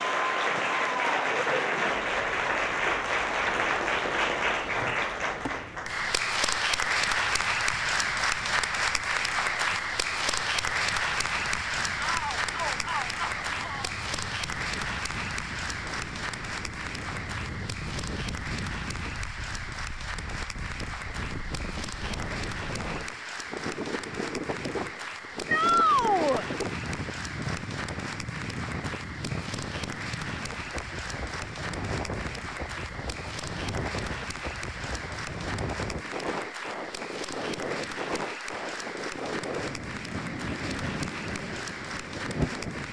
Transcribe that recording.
(no speech)